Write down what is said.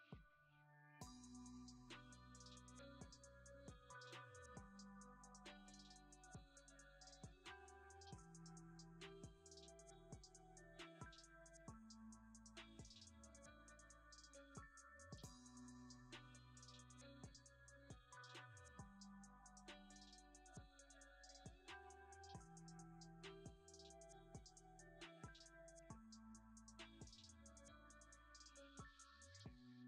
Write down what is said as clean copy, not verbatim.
(no speech)